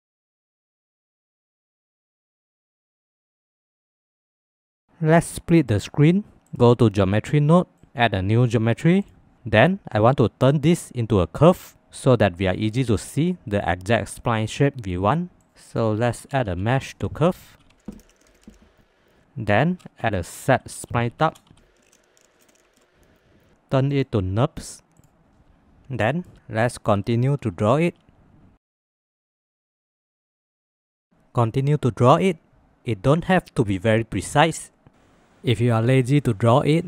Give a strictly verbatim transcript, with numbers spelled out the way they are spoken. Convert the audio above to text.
Let's split the screen. Go to geometry node, add a new geometry. Then I want to turn this into a curve so that we are easy to see the exact spline shape we want. So let's add a mesh to curve. Then add a set spline type. Turn it to nubs. Then let's continue to draw it. Continue to draw it. It don't have to be very precise. If you are lazy to draw it,